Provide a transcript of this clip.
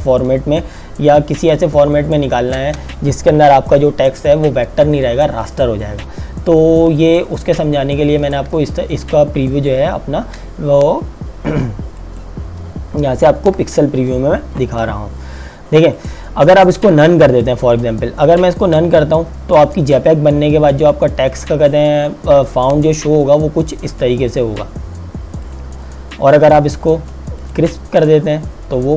Format में या किसी ऐसे फॉर्मेट में निकालना है जिसके अंदर आपका जो टेक्स्ट है वो वेक्टर नहीं रहेगा, रास्टर हो जाएगा। तो ये उसके समझाने के लिए मैंने आपको इसका प्रीव्यू जो है अपना वो यहाँ से आपको पिक्सल प्रीव्यू में मैं दिखा रहा हूँ। देखें, अगर आप इसको नन कर देते हैं, फॉर एग्जांपल अगर मैं इसको नन करता हूँ तो आपकी जेपैग बनने के बाद जो आपका टेक्स्ट का कहते हैं फाउंड जो शो होगा वो कुछ इस तरीके से होगा। और अगर आप इसको क्रिस्प कर देते हैं तो वो